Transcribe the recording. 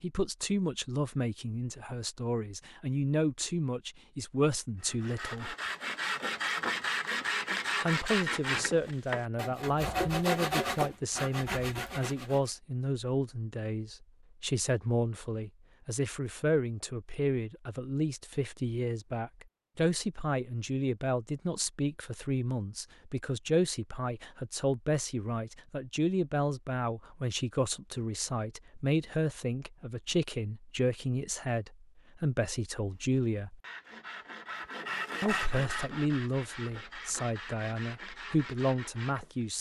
He puts too much love-making into her stories, and you know too much is worse than too little. I'm positively certain, Diana, that life can never be quite the same again as it was in those olden days, she said mournfully, as if referring to a period of at least 50 years back. Josie Pye and Julia Bell did not speak for 3 months because Josie Pye had told Bessie Wright that Julia Bell's bow when she got up to recite made her think of a chicken jerking its head, and Bessie told Julia. "How perfectly lovely," sighed Diana, who belonged to Matthew's